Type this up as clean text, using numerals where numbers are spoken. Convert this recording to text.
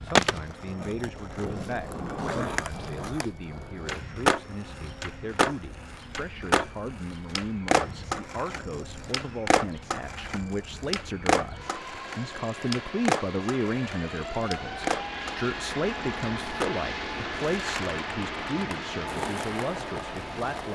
Sometimes the invaders were driven back, sometimes they eluded the Imperial troops and escaped with their booty. Pressure has hardened the marine muds, the Arcos, or the volcanic ash from which slates are derived. These cause them to cleave by the rearrangement of their particles. Slate becomes phyllite, a clay slate whose cleavage surface is lustrous with flat